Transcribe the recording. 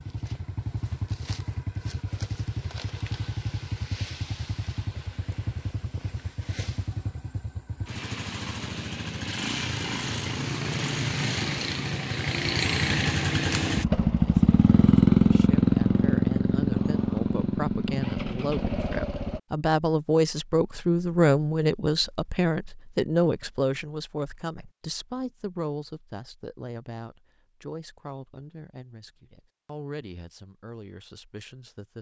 A babble of voices broke through the room when it was apparent that no explosion was forthcoming. Despite the rolls of dust that lay about, Joyce crawled under and rescued it. Already had some earlier suspicions that this